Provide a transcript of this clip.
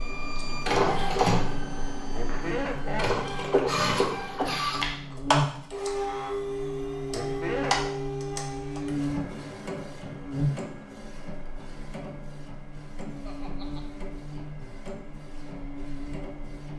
(no speech)